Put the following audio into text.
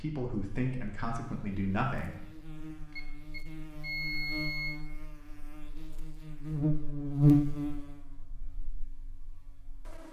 People who think and consequently do nothing